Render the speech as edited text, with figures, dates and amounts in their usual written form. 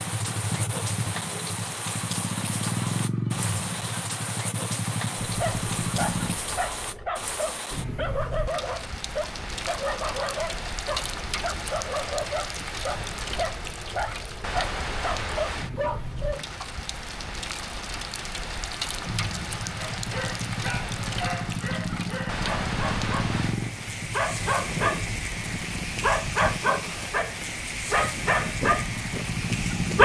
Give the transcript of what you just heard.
(no speech)